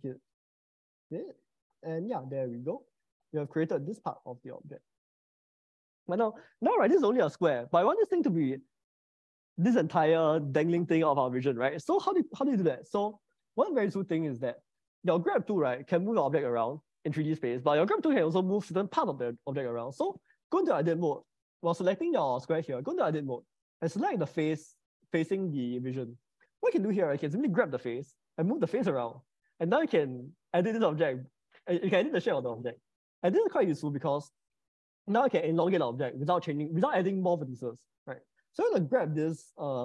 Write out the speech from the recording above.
it. And yeah, there we go. We have created this part of the object. But now right, this is only a square, but I want this thing to be this entire dangling thing of our vision, right? So how do you do that? So one very useful thing is that your grab tool, right, can move the object around in 3D space, but your grab tool can also move certain part of the object around. So go into edit mode. While selecting your square here, go into edit mode and select the face facing the vision. What you can do here, I can simply grab the face and move the face around. And now you can edit this object. You can edit the shape of the object. And this is quite useful because now I can elongate the object without adding more vertices, right? So I'm going to grab this